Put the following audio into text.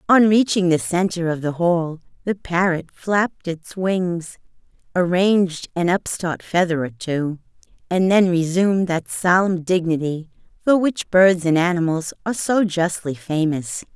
On reaching the center of the hall, the parrot flapped its wings, arranged an upstart feather or two, and then resumed that solemn dignity for which birds and animals are so justly famous.